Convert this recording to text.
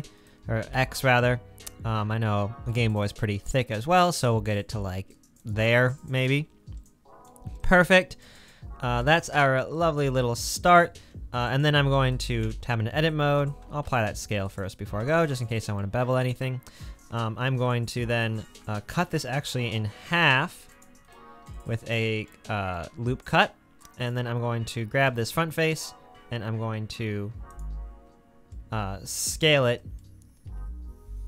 or X rather. I know the Game Boy is pretty thick as well, so we'll get it to like there, maybe. Perfect. That's our lovely little start. And then I'm going to tab into edit mode. I'll apply that scale first before I go, just in case I want to bevel anything. I'm going to then cut this actually in half with a loop cut. And then I'm going to grab this front face and I'm going to scale it